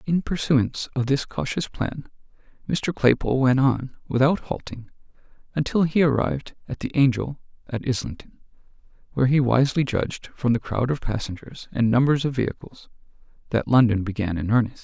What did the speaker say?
In pursuance of this cautious plan, Mr. Claypole went on without halting until he arrived at the Angel at Islington, where he wisely judged from the crowd of passengers and numbers of vehicles that London began in earnest.